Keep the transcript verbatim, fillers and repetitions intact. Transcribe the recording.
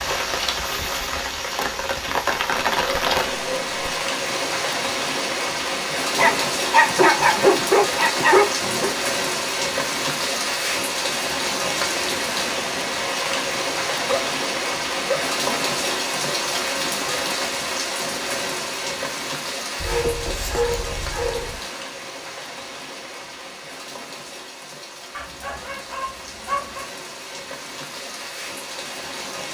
(no speech)